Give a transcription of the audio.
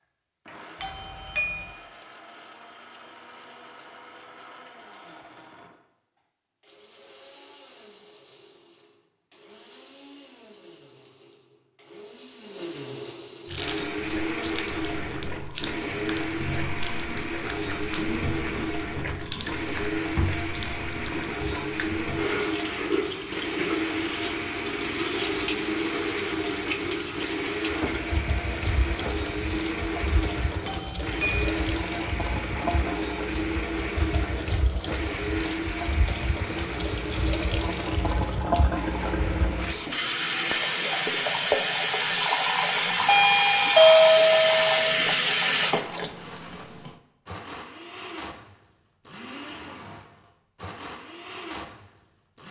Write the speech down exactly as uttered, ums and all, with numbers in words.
(no speech)